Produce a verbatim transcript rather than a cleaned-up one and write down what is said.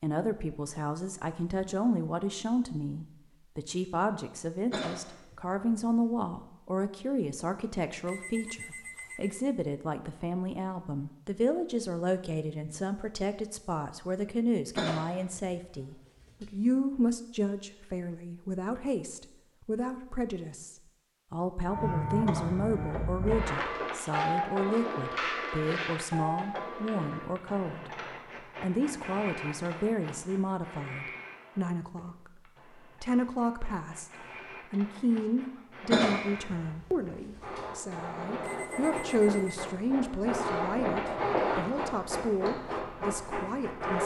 In other people's houses, I can touch only what is shown to me. The chief objects of interest, carvings on the wall, or a curious architectural feature, exhibited like the family album. The villages are located in some protected spots where the canoes can lie in safety. But you must judge fairly, without haste, without prejudice. All palpable things are mobile or rigid, solid or liquid, big or small, warm or cold. And these qualities are variously modified. Nine o'clock. Ten o'clock passed, and Keen did not return. Poorly, said I. You have chosen a strange place to light it. The hilltop spool, this quiet and